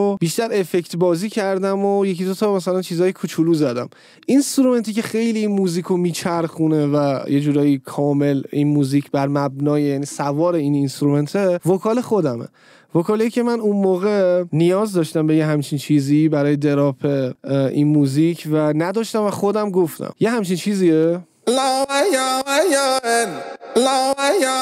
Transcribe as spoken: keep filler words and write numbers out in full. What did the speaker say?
بیشتر افکت بازی کردم و یکی دو تا مثلا چیزای کوچولو زدم. اینسترومنتی که خیلی این موزیکو میچرخونه و یه جورایی کامل این موزیک بر مبنای یعنی سوار این اینسترومنته، وکال خودمه. وکالی که من اون موقع نیاز داشتم به یه همچین چیزی برای دراپ این موزیک و نداشتم و خودم گفتم یه همچین چیزیه